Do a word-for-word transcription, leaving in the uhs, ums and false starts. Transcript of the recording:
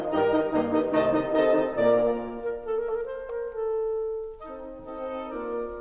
(no speech)